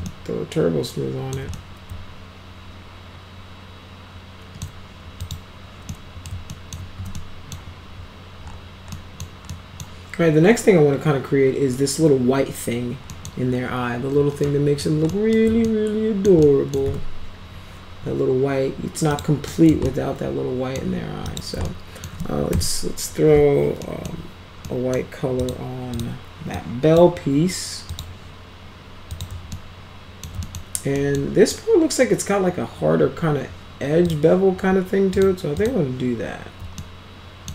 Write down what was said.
Throw a turbo smooth on it. Alright, the next thing I want to kind of create is this little white thing in their eye. The little thing that makes them look really, really adorable. That little white. It's not complete without that little white in their eye. So let's throw a white color on that bell piece. And this part looks like it's got like a harder kind of edge bevel kind of thing to it. So I think I'm going to do that.